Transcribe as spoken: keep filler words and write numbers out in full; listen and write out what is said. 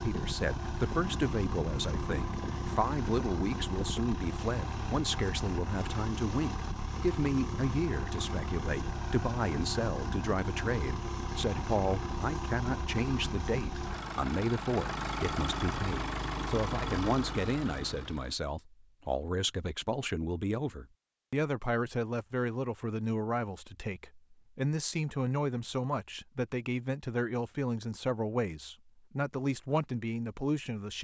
Peter said, "The first of April, as I think. Five little weeks will soon be fled. One scarcely will have time to wink. Give me a year to speculate, to buy and sell, to drive a trade." Said Paul, "I cannot change the date. On May the fourth, it must be paid." So if I can once get in, I said to myself, all risk of expulsion will be over. The other pirates had left very little for the new arrivals to take, and this seemed to annoy them so much that they gave vent to their ill feelings in several ways, not the least wanton being the pollution of the ship